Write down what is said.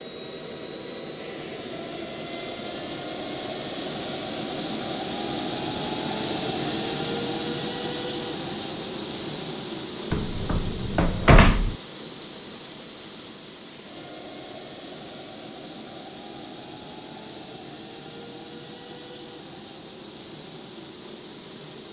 (no speech)